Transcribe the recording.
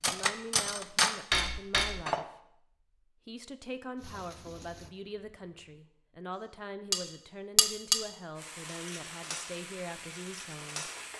remind me now of him that passed in my life. He used to take on powerful about the beauty of the country, and all the time he was a turning it into a hell for them that had to stay here after he was gone.